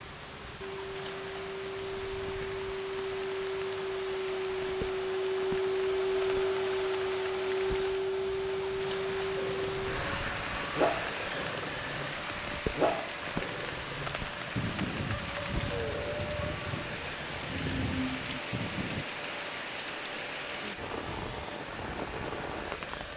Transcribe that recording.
(no speech)